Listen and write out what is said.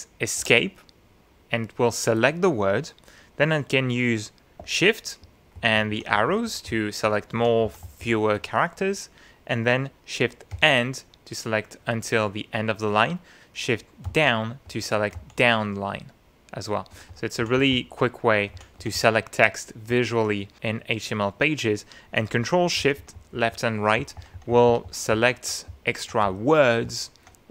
escape and we'll select the word. Then I can use Shift and the arrows to select more, fewer characters, and then Shift and to select until the end of the line, Shift down to select down line as well. So it's a really quick way to select text visually in HTML pages, and Control Shift left and right will select extra words